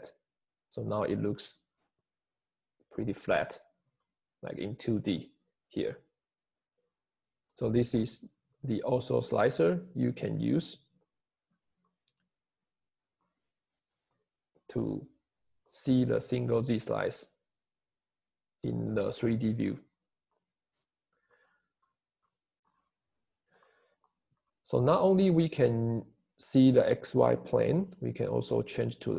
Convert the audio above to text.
So now it looks pretty flat, like in 2D here. So this is the OSO slicer you can use to see the single Z slice in the 3D view. So not only we can see the XY plane, we can also change to